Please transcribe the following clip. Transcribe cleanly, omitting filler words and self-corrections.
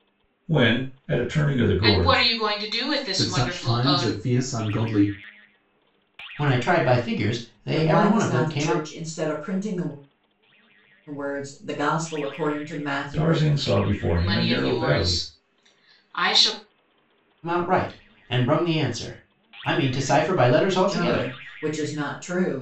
When, at a turning of the gorge... And what are you going to do with this wonderful... Such times of fierce ungodly... When I tried by figures, every one of them came out... Instead of printing the words, the Gospel according to Matthew... Tarzan saw before him a narrow valley. I shall... Come out right, and brung the answer. I mean to cipher by letters altogether. Which is not true.